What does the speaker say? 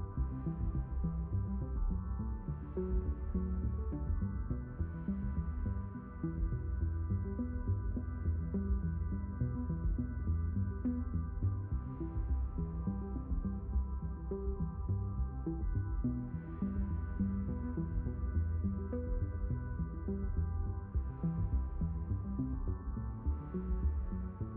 (no speech)